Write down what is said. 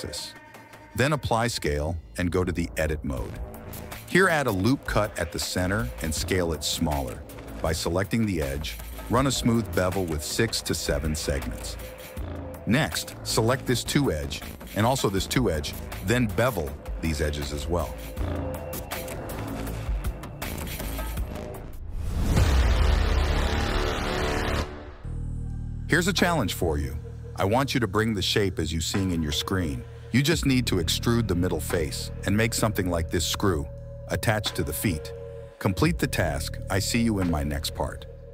axis. Then apply scale and go to the edit mode. Here add a loop cut at the center and scale it smaller. By selecting the edge, run a smooth bevel with 6 to 7 segments. Next, select this 2 edge and also this 2 edge, then bevel these edges as well. Here's a challenge for you. I want you to bring the shape as you see in your screen. You just need to extrude the middle face and make something like this screw attached to the feet. Complete the task. I see you in my next part.